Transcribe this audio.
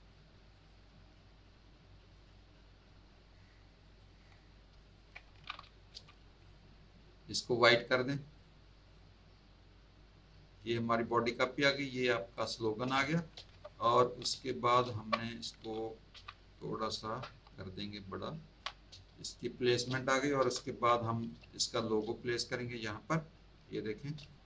इसको वाइट कर दें। ये हमारी बॉडी कॉपी आ गई, ये आपका स्लोगन आ गया। और उसके बाद हमने इसको थोड़ा सा कर देंगे बड़ा, इसकी प्लेसमेंट आ गई। और उसके बाद हम इसका लोगो प्लेस करेंगे यहाँ पर, ये देखें